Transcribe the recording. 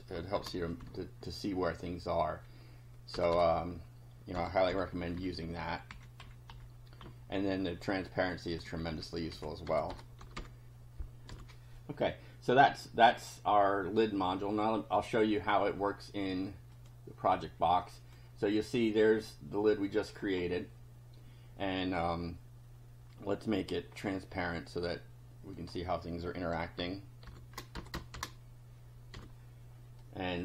it helps you to see where things are. So you know, I highly recommend using that. And then the transparency is tremendously useful as well. Okay, so that's our lid module. Now I'll show you how it works in the project box. So you'll see there's the lid we just created, and let's make it transparent so that we can see how things are interacting. And